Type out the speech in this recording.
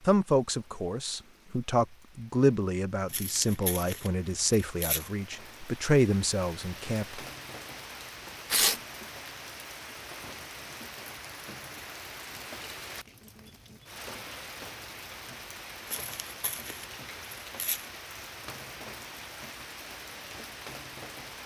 Some folks, of course, who talk glibly about the simple life when it is safely out of reach, betray themselves in camp.